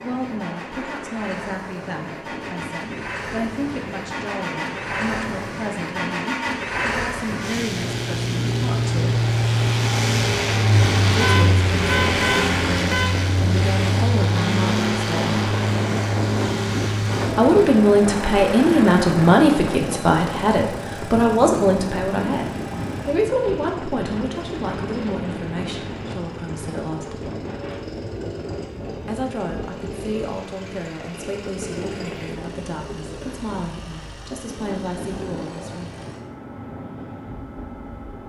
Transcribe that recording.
Well, no, perhaps not exactly that, I said, but I think it much duller and much more pleasant than you. It has some very nice person to talk to. I would have been willing to pay any amount of money for gifts if I had had it, but I wasn't willing to pay what I had. There is only one point on which I should like a little more information, Sherlock Holmes said at last. As I drove, I could see old John Ferrier and sweet Lucy looking at me out of the darkness and smiling at me, just as plain as I see you all in this room.